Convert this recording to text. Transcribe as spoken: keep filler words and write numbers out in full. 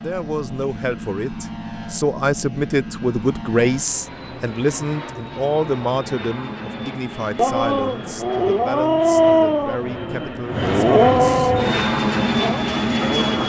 There was no help for it, so I submitted with good grace and listened in all the martyrdom of dignified silence to the balance of that very capital response.